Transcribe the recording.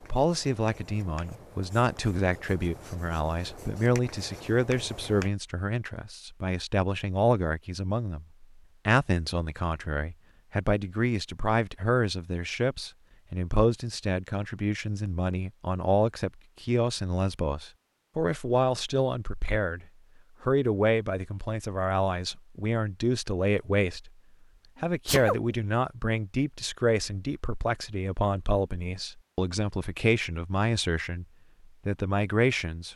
The policy of Lacedaemon was not to exact tribute from her allies, but merely to secure their subservience to her interests by establishing oligarchies among them. Athens, on the contrary, had by degrees deprived hers of their ships and imposed instead contributions in money on all except Chios and Lesbos. For if, while still unprepared, hurried away by the complaints of our allies, we are induced to lay it waste, have a care that we do not bring deep disgrace and deep perplexity upon Peloponnese. Exemplification of my assertion that the migrations